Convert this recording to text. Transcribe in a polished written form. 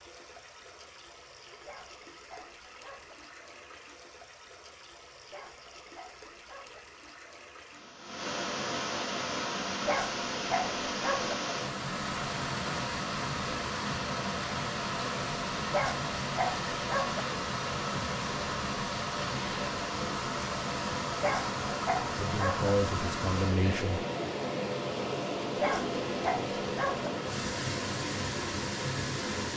Because of its condemnation.